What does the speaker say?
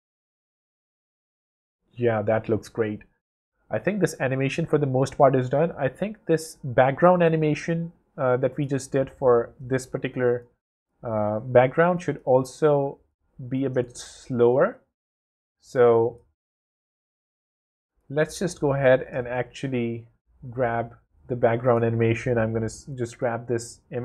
Yeah, that looks great. I think this animation for the most part is done. I think this background animation that we just did for this particular background should also be a bit slower. So let's just go ahead and actually grab the background animation. I'm going to just grab this image.